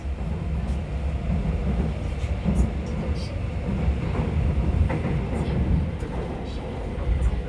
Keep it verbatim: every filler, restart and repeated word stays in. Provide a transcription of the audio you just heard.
(no speech)